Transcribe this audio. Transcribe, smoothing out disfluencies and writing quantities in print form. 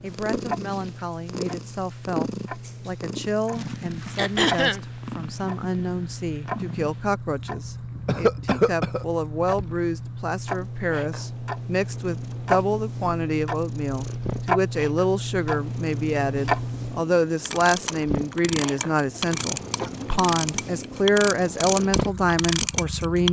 A breath of melancholy made itself felt, like a chill and sudden gust from some unknown sea. To kill cockroaches. A teacup full of well-bruised plaster of Paris, mixed with double the quantity of oatmeal, to which a little sugar may be added, although this last named ingredient is not essential. Pond, as clear as elemental diamond or serene